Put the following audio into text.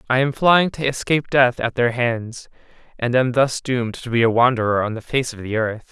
I am flying to escape death at their hands, and am thus doomed to be a wanderer on the face of the earth.